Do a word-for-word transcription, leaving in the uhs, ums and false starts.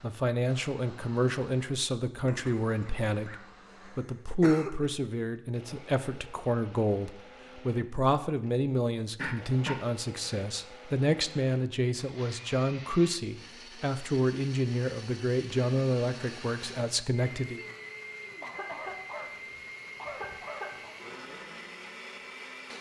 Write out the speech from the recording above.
The financial and commercial interests of the country were in panic, but the pool persevered in its effort to corner gold, with a profit of many millions contingent on success. The next man adjacent was John Crucy, afterward engineer of the great General Electric Works at Schenectady.